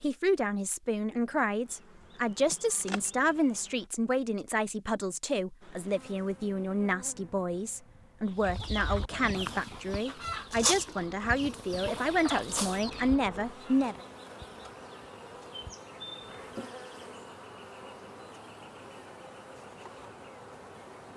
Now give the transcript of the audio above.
He threw down his spoon and cried, "I'd just as soon starve in the streets and wade in its icy puddles too, as live here with you and your nasty boys, and work in that old canning factory. I just wonder how you'd feel if I went out this morning and never..."